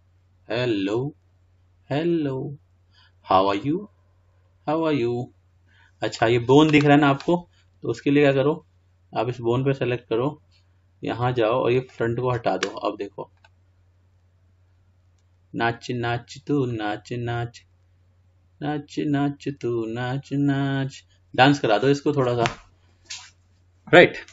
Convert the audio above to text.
Hello, hello. How are you? How are you? अच्छा, ये bone दिख रहा है ना आपको, तो उसके लिए क्या करो, आप इस बोन पे सेलेक्ट करो, यहाँ जाओ और ये फ्रंट को हटा दो। अब देखो, नाच नाच तू नाच नाच, नाच नाच तू नाच नाच, डांस करा दो इसको थोड़ा सा, राइट।